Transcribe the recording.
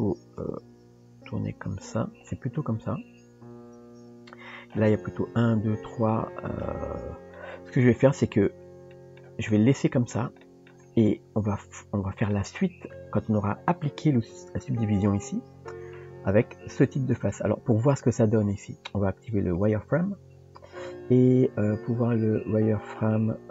faut tourner comme ça, c'est plutôt comme ça. Là il y a plutôt 1, 2, 3. Ce que je vais faire, c'est que je vais le laisser comme ça et on va faire la suite quand on aura appliqué la subdivision ici avec ce type de face. Alors pour voir ce que ça donne ici, on va activer le wireframe et pour voir le wireframe